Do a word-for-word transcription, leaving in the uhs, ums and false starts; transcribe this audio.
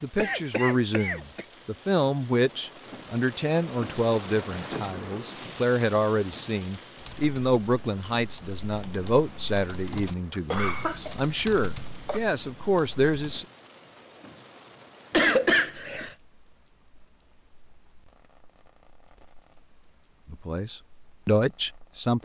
The pictures were resumed. The film, which, under ten or twelve different titles, Claire had already seen, even though Brooklyn Heights does not devote Saturday evening to the movies. I'm sure. Yes, of course, there's its... The place? Deutsch, something.